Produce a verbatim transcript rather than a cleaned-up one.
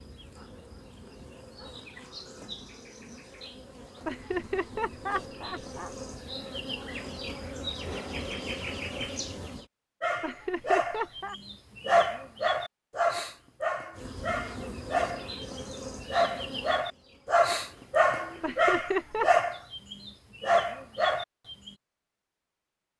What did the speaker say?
(no speech)